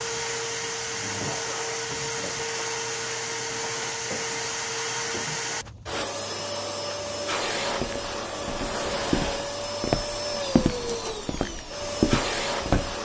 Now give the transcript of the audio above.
(no speech)